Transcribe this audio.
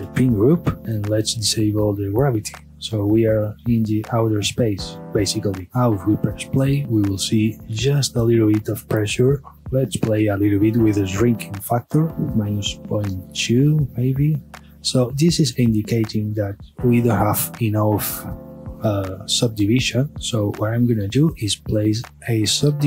the pin group, and let's disable the gravity. So we are in the outer space, basically. Now if we press play, we will see just a little bit of pressure. Let's play a little bit with the shrinking factor, -0.2 maybe. So this is indicating that we don't have enough subdivision. So what I'm gonna do is place a subdivision